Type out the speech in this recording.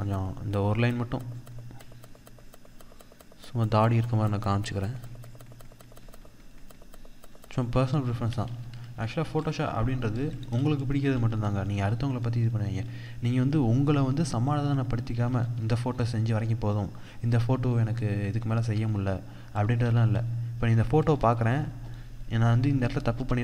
கொஞ்சம் இந்த ஒரு லைன் மட்டும் சும்மா தாடி இருக்க மாதிரி நான் காமிச்சிக்கிறேன். சும்மா பர்சனல் ப்ரிஃபரன்ஸ் தான். ஆக்சுவலாக ஃபோட்டோஷாப் அப்படின்றது உங்களுக்கு பிடிக்கிறது மட்டும்தாங்க. நீங்கள் அடுத்தவங்களை பற்றி இது பண்ணுவீங்க. நீங்கள் வந்து உங்களை வந்து சமாதானப்படுத்திக்காமல் இந்த ஃபோட்டோ செஞ்சு வரைக்கும் போதும், இந்த ஃபோட்டோ எனக்கு இதுக்கு மேலே செய்ய முடியல அப்படின்றதுலாம் இல்லை. இப்போ நீ இந்த ஃபோட்டோ பார்க்குறேன், நான் வந்து இந்த இடத்துல தப்பு பண்ணி